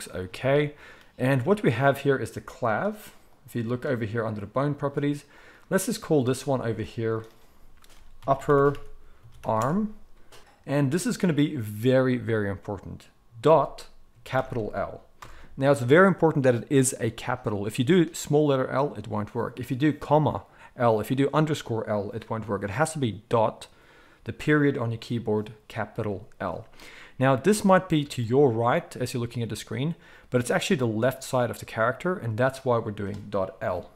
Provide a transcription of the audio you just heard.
okay. And what we have here is the clav. If you look over here under the bone properties, let's just call this one over here upper arm. And this is going to be very, very important. Dot capital L. Now it's very important that it is a capital. If you do small letter L, it won't work. If you do comma L, if you do underscore L, it won't work. It has to be dot, the period on your keyboard, capital L. Now this might be to your right as you're looking at the screen, but it's actually the left side of the character, and that's why we're doing .L.